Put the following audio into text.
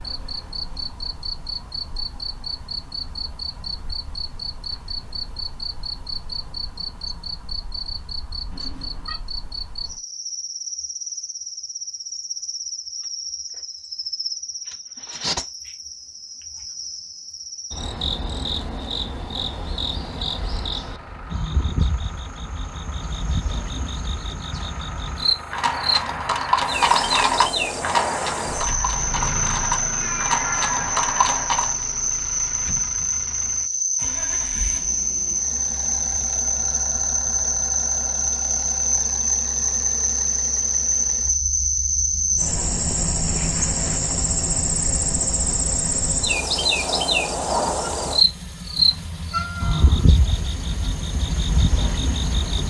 (no speech)